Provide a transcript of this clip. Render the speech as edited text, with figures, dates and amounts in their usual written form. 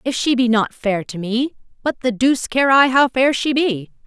if she be not fair to me, but the deuce care I how fair she be.